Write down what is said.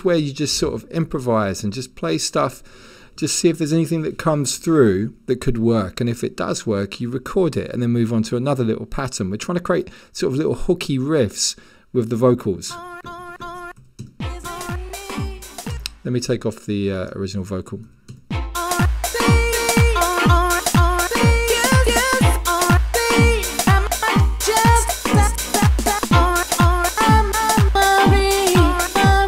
where you just sort of improvise and just play stuff, just see if there's anything that comes through that could work. And if it does work, you record it and then move on to another little pattern. We're trying to create sort of little hooky riffs with the vocals. Let me take off the original vocal.